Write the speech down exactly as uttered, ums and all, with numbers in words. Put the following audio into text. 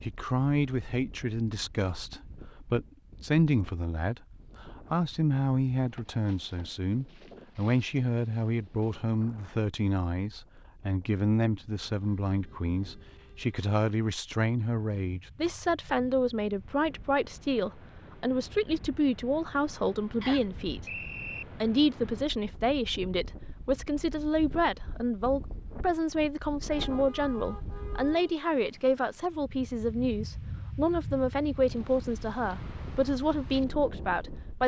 He cried with hatred and disgust, but, sending for the lad, asked him how he had returned so soon, and when she heard how he had brought home the thirteen eyes, and given them to the seven blind Queens, she could hardly restrain her rage. This said fender was made of bright bright steel, and was strictly taboo to all household and plebeian feet. Indeed, the position, if they assumed it, was considered low bred and vulgar. Presents made the conversation more general, and Lady Harriet gave out several pieces of news, none of them of any great importance to her, but as what have been talked about by